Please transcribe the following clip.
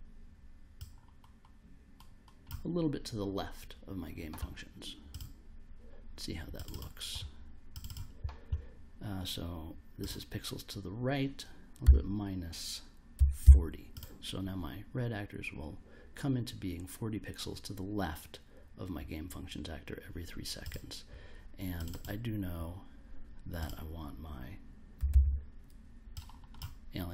a little bit to the left of my game functions. Let's see how that looks. So this is pixels to the right, a little bit minus 40. So now my red actors will come into being 40 pixels to the left of my game functions actor every 3 seconds. And I do know that I want my